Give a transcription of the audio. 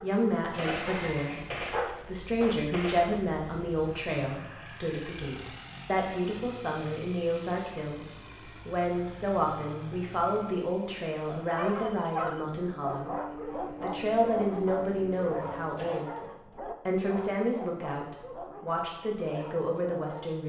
Young Matt went to the door. The stranger whom Jed had met on the old trail stood at the gate. That beautiful summer in the Ozark Hills, when, so often, we followed the old trail around the rise of Mountain Hollow, the trail that is nobody knows how old, and from Sammy's lookout, watched the day go over the western ridge.